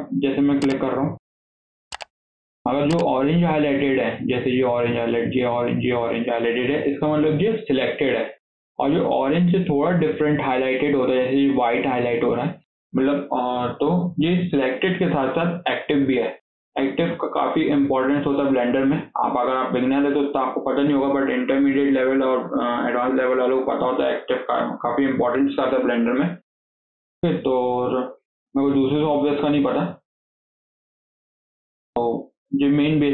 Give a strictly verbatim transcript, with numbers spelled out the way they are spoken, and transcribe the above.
जैसे मैं क्लिक कर रहा हूँ, अगर जो ऑरेंज हाईलाइटेड है, जैसे ये ऑरेंज हाईलाइट, ये ऑरेंज ये ऑरेंज हाईलाइटेड है, इसका मतलब ये सिलेक्टेड है। और जो ऑरेंज से थोड़ा डिफरेंट हाईलाइटेड होता है, जैसे ये वाइट हाईलाइट हो रहा है, मतलब तो ये सिलेक्टेड के साथ साथ एक्टिव भी है। एक्टिव का काफ़ी इंपॉर्टेंस होता है ब्लेंडर में। आप अगर आप बिगिनर है तो, तो आपको पता नहीं होगा, बट इंटरमीडिएट लेवल और एडवांस लेवल वालों को पता होता है एक्टिव का काफ़ी इंपॉर्टेंस आता है ब्लेंडर में। तो मेरे को दूसरे सॉफ्टवेयर का नहीं पता। तो ये मेन बेस